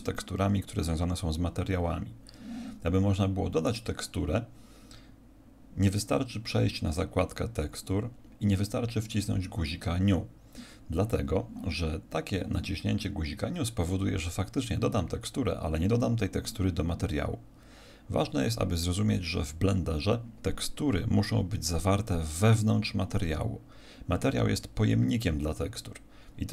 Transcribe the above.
teksturami, które związane są z materiałami. Aby można było dodać teksturę, nie wystarczy przejść na zakładkę tekstur i nie wystarczy wcisnąć guzika New. Dlatego, że takie naciśnięcie guzika New spowoduje, że faktycznie dodam teksturę, ale nie dodam tej tekstury do materiału. Ważne jest, aby zrozumieć, że w Blenderze tekstury muszą być zawarte wewnątrz materiału. Materiał jest pojemnikiem dla tekstur.